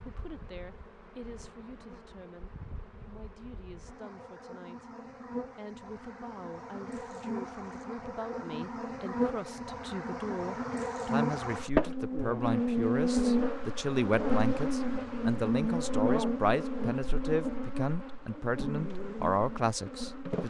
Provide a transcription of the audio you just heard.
who put it there, it is for you to determine. My duty is done for tonight. And with a bow, I withdrew from the group about me and crossed to the door. Time has refuted the purblind purists, the chilly wet blankets, and the Lincoln stories, bright, penetrative, piquant, and pertinent, are our classics. The